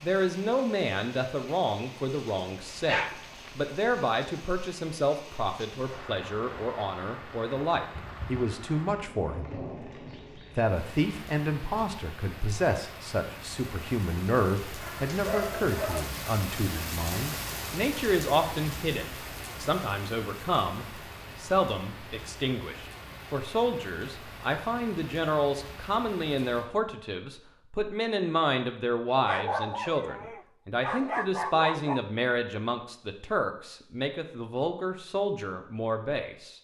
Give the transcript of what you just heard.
There is no man doth a wrong for the wrong's sake, but thereby to purchase himself profit or pleasure or honor or the like. He was too much for him. That a thief and impostor could possess such superhuman nerve had never occurred to his untutored mind. Nature is often hidden, sometimes overcome, seldom extinguished. For soldiers, I find the generals commonly in their hortatives put men in mind of their wives and children, and I think the despising of marriage amongst the Turks maketh the vulgar soldier more base.